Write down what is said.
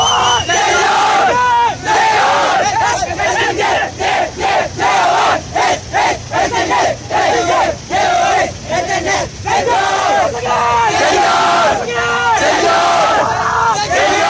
(no speech)